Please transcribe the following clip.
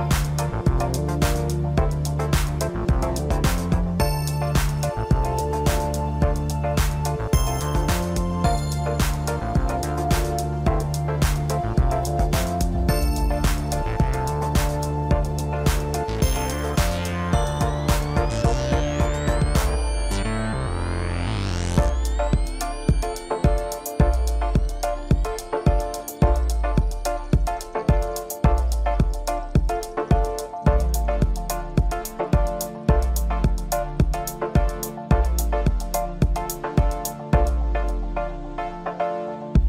(no speech)